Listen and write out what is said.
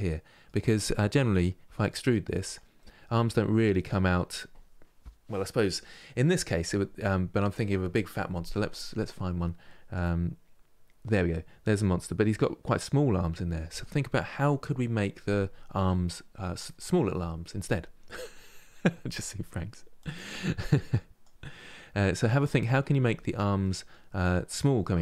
here, because generally if I extrude this, arms don't really come out. Well, I suppose in this case it would, but I'm thinking of a big fat monster. Let's find one. There we go, there's a monster, but he's got quite small arms in there. So think about how could we make the arms small little arms instead. Just see Frank's. So have a think, how can you make the arms small coming